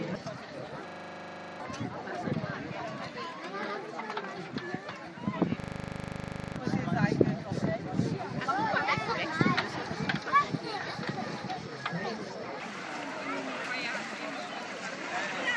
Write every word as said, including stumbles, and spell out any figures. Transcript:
(no speech)